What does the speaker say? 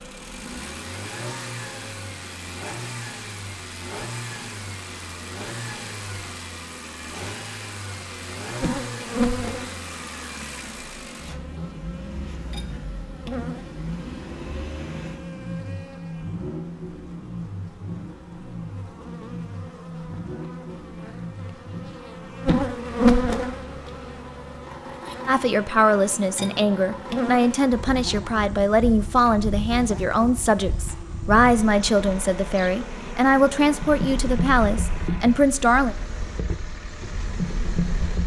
Laugh at your powerlessness and anger, and I intend to punish your pride by letting you fall into the hands of your own subjects. Rise, my children, said the fairy, and I will transport you to the palace, and Prince Darling